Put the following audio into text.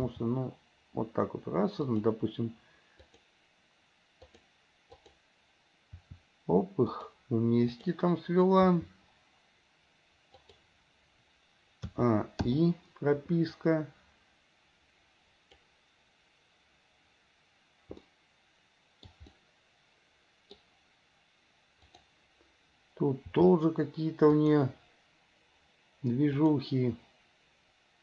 что, ну, вот так вот раз, допустим, оп, их вместе там свела. И прописка. Тут тоже какие-то у нее движухи.